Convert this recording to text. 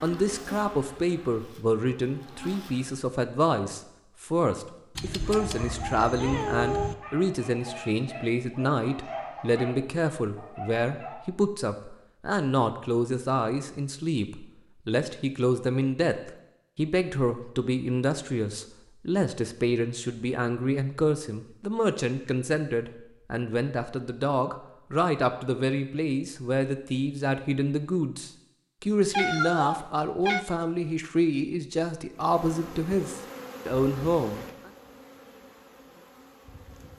On this scrap of paper were written 3 pieces of advice. First, if a person is traveling and reaches any strange place at night, let him be careful where he puts up and not close his eyes in sleep, lest he close them in death. He begged her to be industrious, lest his parents should be angry and curse him. The merchant consented and went after the dog right up to the very place where the thieves had hidden the goods. Curiously enough, our own family history is just the opposite to his own home.